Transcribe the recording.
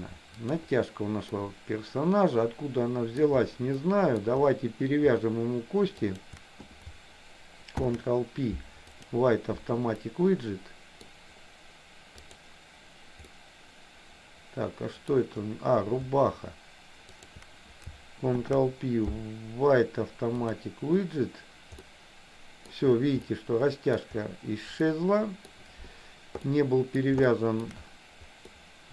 Натяжка у нашего персонажа. Откуда она взялась, не знаю. Давайте перевяжем ему кости. Ctrl-P. White Automatic Widget. Так, а что это? А, рубаха. Ctrl-P. White Automatic Widget. Все, видите, что растяжка исчезла. Не был перевязан